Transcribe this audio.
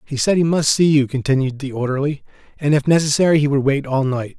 He said he must see you, continued the orderly, and if necessary he would wait all night.